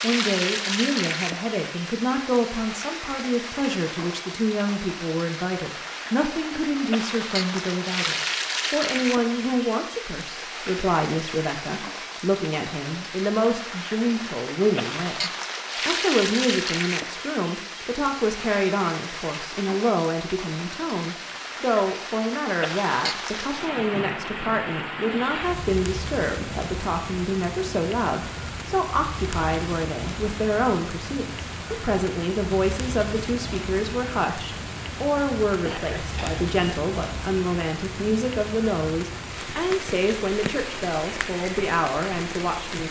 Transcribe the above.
One day, Amelia had a headache and could not go upon some party of pleasure to which the two young people were invited. Nothing could induce her friend to go without it. "For anyone who wants a purse," replied Miss Rebecca, looking at him in the most gentle, winning way. As there was music in the next room, the talk was carried on, of course, in a low and becoming tone, though, for the matter of that, the couple in the next apartment would not have been disturbed had the talking been ever so loud, so occupied were they with their own pursuits. But presently the voices of the two speakers were hushed, or were replaced by the gentle but unromantic music of the Knowles, and save when the church bells tolled the hour and the watchman